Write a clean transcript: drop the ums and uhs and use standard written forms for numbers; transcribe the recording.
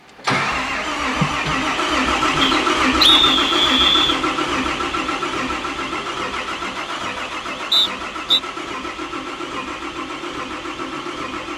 (no speech)